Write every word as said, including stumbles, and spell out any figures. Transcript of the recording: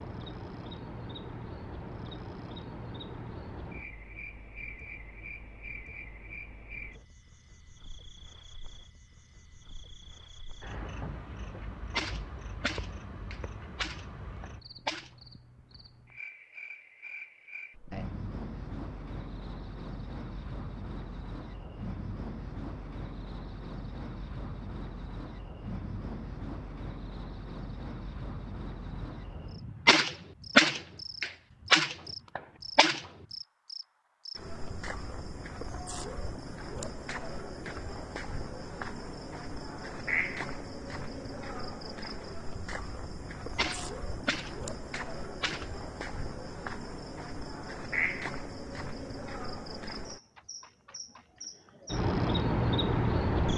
(no speech)